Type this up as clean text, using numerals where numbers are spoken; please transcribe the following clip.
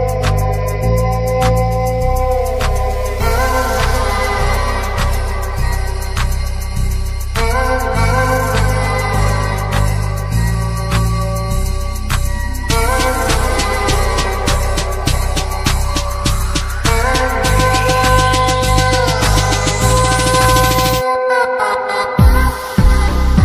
(no speech)